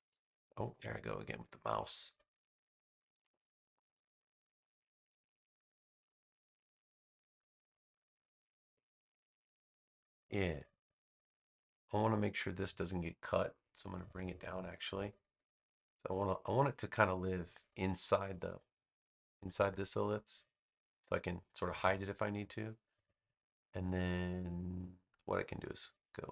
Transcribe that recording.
Oh, there I go again with the mouse. Yeah. I want to make sure this doesn't get cut, so I'm going to bring it down actually. So I want it to kind of live inside this ellipse, so I can sort of hide it if I need to. And then what I can do is go